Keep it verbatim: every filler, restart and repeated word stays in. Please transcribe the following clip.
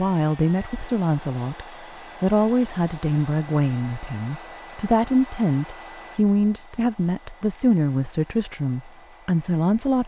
while they met with Sir Launcelot, that always had Dame Bragwaine with him, to that intent he weened to have met the sooner with Sir Tristram, and Sir Launcelot